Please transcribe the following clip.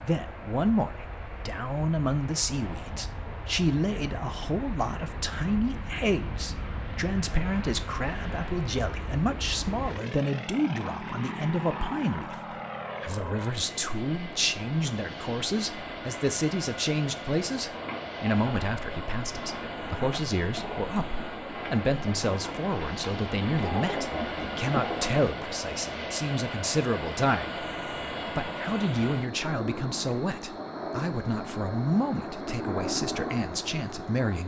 Then, one morning, down among the seaweeds, she laid a whole lot of tiny eggs, transparent as crab-apple jelly and much smaller than a dewdrop on the end of a pine leaf. Have the rivers, too, changed their courses, as the cities have changed places?" In a moment after he passed us. The horses' ears were up, and bent themselves forward so that they nearly met. "I cannot tell precisely. It seems a considerable time." "But how did you and your child become so wet? I would not for a moment take away Sister Anne's chance of marrying